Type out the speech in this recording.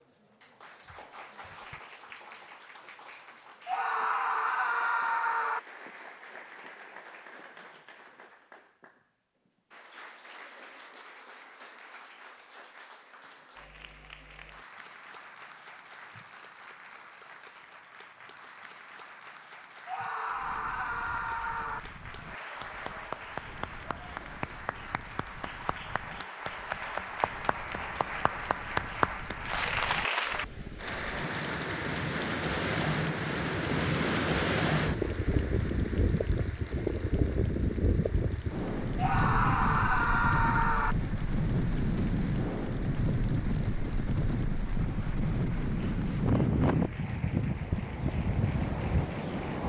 (no speech)